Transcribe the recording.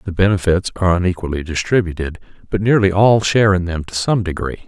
The benefits are unequally distributed, but nearly all share in them to some degree.